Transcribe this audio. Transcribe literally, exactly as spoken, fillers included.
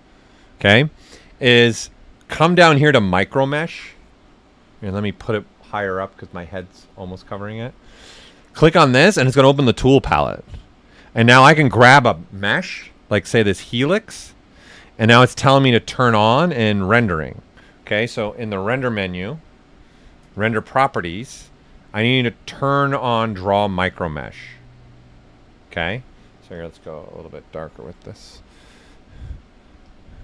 okay, is come down here to micro mesh. And let me put it higher up because my head's almost covering it. Click on this and it's going to open the tool palette. And now I can grab a mesh, like say this helix, and now it's telling me to turn on in rendering. Okay, so in the render menu, render properties, I need to turn on draw micro mesh. Okay, so here let's go a little bit darker with this.